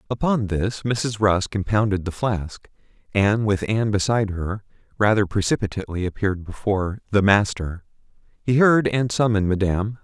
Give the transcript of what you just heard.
Upon this, Mrs. Rusk impounded the flask, and, with Anne beside her, rather precipitately appeared before the master. He heard and summoned Madame,